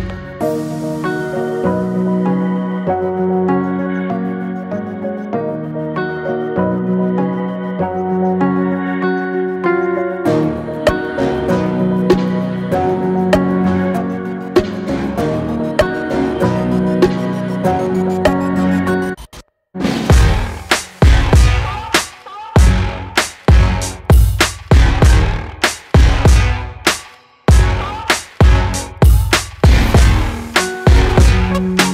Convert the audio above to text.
(no speech)